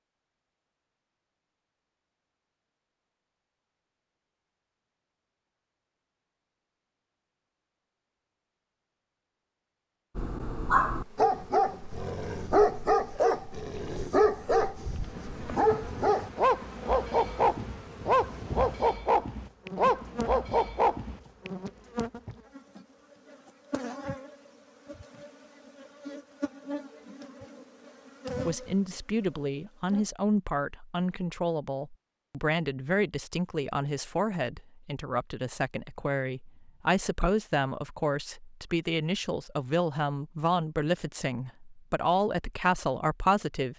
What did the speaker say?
Was indisputably, on his own part, uncontrollable. Branded very distinctly on his forehead, interrupted a second equerry. I suppose them, of course, to be the initials of Wilhelm von Berlifitzing, but all at the castle are positive